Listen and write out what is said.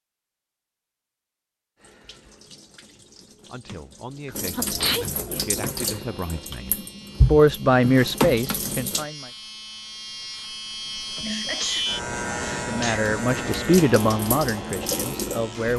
Until, on the occasion she had acted as her bridesmaid. Forced by mere space, confined my... The matter much disputed among modern Christians of where